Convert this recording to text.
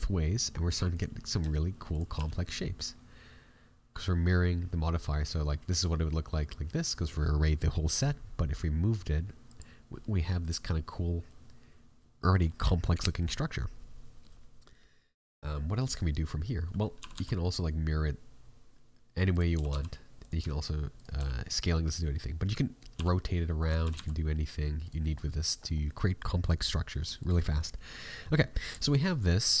ways, and we're starting to get some really cool complex shapes. Because we're mirroring the modifier, so like this is what it would look like this, because we're arrayed the whole set, but if we moved it, we have this kind of cool, already complex looking structure. What else can we do from here? Well, you can also like mirror it any way you want. You can also, scaling doesn't do anything, but you can rotate it around, you can do anything you need with this to create complex structures really fast. Okay, so we have this.